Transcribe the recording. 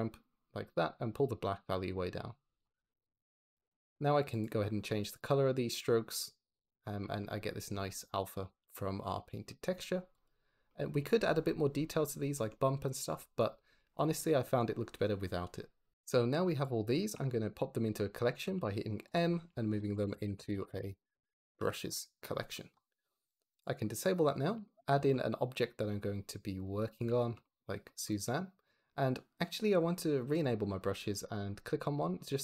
like that and pull the black value way down. Now I can go ahead and change the color of these strokes and I get this nice alpha from our painted texture. And we could add a bit more detail to these like bump and stuff, but honestly I found it looked better without it. So now we have all these, I'm going to pop them into a collection by hitting M and moving them into a brushes collection. I can disable that now, add in an object that I'm going to be working on, like Suzanne. And actually I want to re-enable my brushes and click on one just